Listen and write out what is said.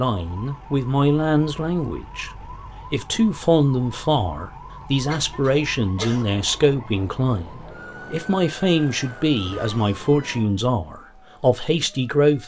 line with my land's language. If too fond and far, these aspirations in their scope incline. If my fame should be, as my fortunes are, of hasty growth